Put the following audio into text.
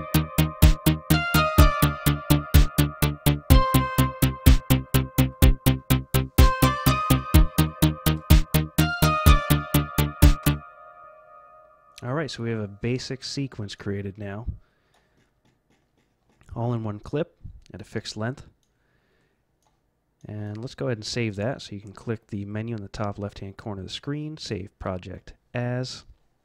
Alright, so we have a basic sequence created now, all in one clip at a fixed length. And let's go ahead and save that. So you can click the menu in the top left hand corner of the screen, save project as,